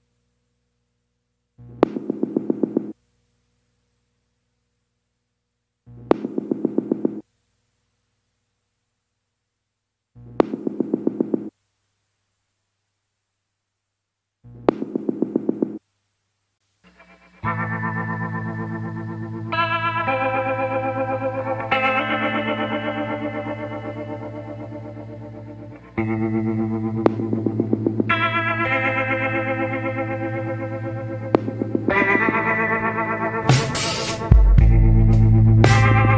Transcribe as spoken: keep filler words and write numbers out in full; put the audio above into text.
(no speech)